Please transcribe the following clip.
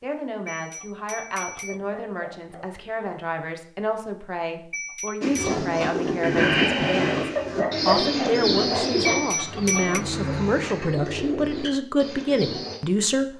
They're the nomads who hire out to the northern merchants as caravan drivers and also prey, or used to prey on the caravans' companions. Often their work seems lost in the mass of commercial production, but it is a good beginning. Producer